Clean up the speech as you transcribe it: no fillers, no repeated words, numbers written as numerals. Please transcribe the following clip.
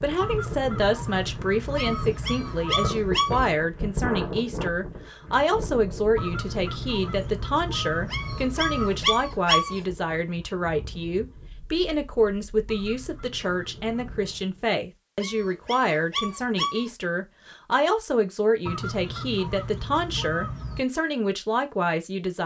But having said thus much briefly and succinctly as you required concerning Easter, I also exhort you to take heed that the tonsure, concerning which likewise you desired me to write to you, be in accordance with the use of the Church and the Christian faith. As you required concerning Easter, I also exhort you to take heed that the tonsure, concerning which likewise you desired